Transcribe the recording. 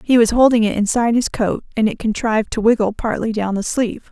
He was holding it inside his coat, and it contrived to wiggle partly down the sleeve.